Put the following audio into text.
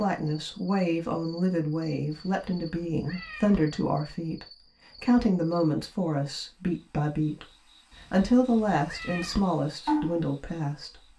Blackness, wave on livid wave, leapt into being, thundered to our feet, counting the moments for us, beat by beat, until the last and smallest dwindled past.